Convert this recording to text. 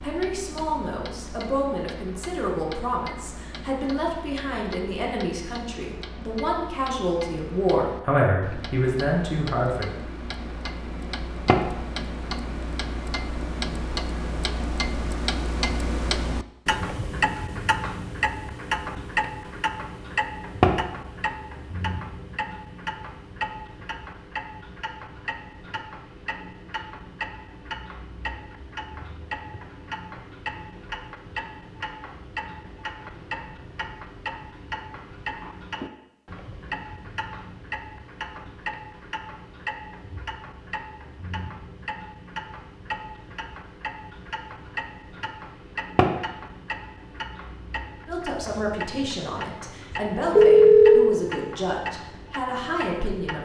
Henry Smallnose, a bowman of considerable promise, had been left behind in the enemy's country, the one casualty of war. However, he was then too hard for them. Some reputation on it, and Belvane, who was a good judge, had a high opinion of